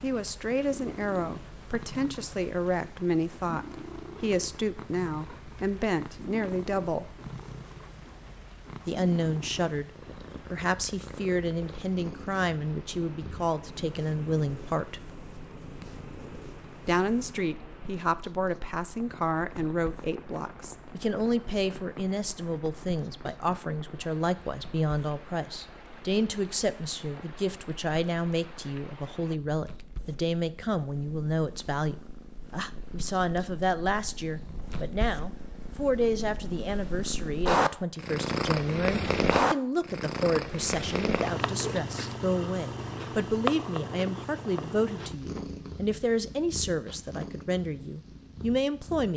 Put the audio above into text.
He was straight as an arrow, pretentiously erect, many thought. He is stooped now, and bent nearly double. The unknown shuddered. Perhaps he feared an impending crime in which he would be called to take an unwilling part. Down in the street, he hopped aboard a passing car and rode 8 blocks. We can only pay for inestimable things by offerings which are likewise beyond all price. Deign to accept, monsieur, the gift which I now make to you of a holy relic. The day may come when you will know its value. Ah, we saw enough of that last year. But now, 4 days after the anniversary of the 21st of January, we can look at the horrid procession without distress. Go away. But believe me, I am heartily devoted to you, and if there is any service that I could render you, you may employ me